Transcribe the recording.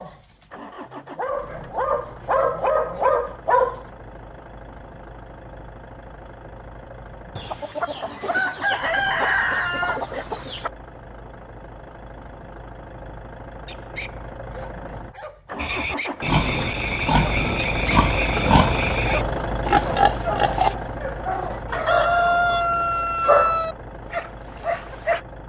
(no speech)